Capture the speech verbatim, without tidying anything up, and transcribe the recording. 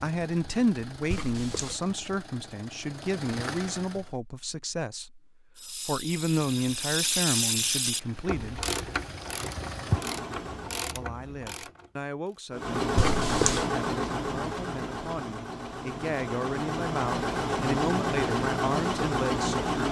I had intended waiting until some circumstance should give me a reasonable hope of success, for even though the entire ceremony should be completed while I lived, I awoke suddenly a gag already in my mouth, and a moment later my arms and legs secured